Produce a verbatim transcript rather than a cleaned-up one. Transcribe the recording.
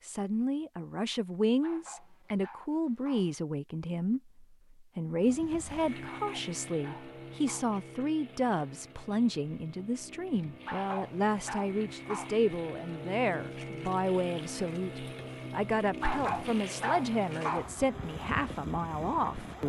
Suddenly, a rush of wings and a cool breeze awakened him, and raising his head cautiously, he saw three doves plunging into the stream. Well, at last I reached the stable, and there, by way of salute, I got a pelt from a sledgehammer that sent me half a mile off.